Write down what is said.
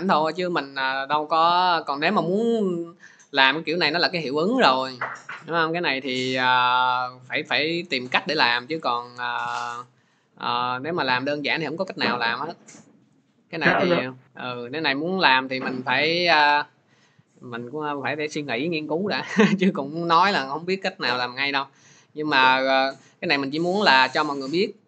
thôi chứ mình đâu có. Còn nếu mà muốn làm cái kiểu này nó là cái hiệu ứng rồi, đúng không? Cái này thì phải tìm cách để làm, chứ còn nếu mà làm đơn giản thì không có cách nào làm hết. Cái này thì nếu này muốn làm thì mình phải mình cũng phải để suy nghĩ nghiên cứu đã chứ cũng nói là không biết cách nào làm ngay đâu. Nhưng mà cái này mình chỉ muốn là cho mọi người biết